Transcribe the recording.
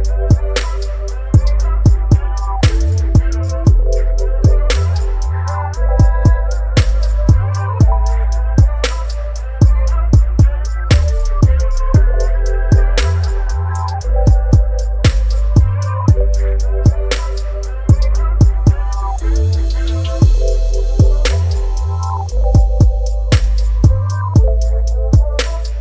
(no speech)